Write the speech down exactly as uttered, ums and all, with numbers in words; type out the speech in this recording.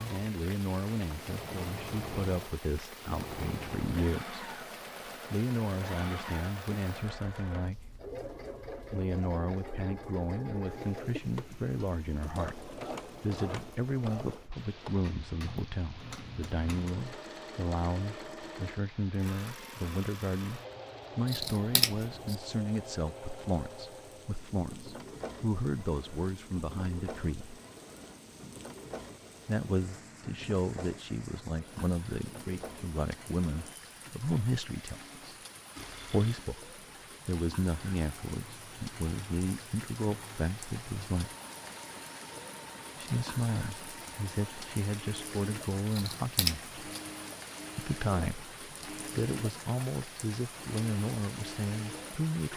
And Leonora went after her. She put up with this outrage for years. Leonora, as I understand, would answer something like, Leonora, with panic growing and with contrition very large in her heart, visited every one of the public rooms of the hotel, the dining room, the lounge, the Kirchenbimmer, the winter garden. My story was concerning itself with Florence, with Florence, who heard those words from behind the tree. That was to show that she was like one of the great erotic women of whom history tells us. For he spoke. There was nothing afterwards. It was the integral fact of his life. She was smiling, as if she had just scored a goal in a hockey match. At the time, that it was almost as if Leonora was saying, "Prove me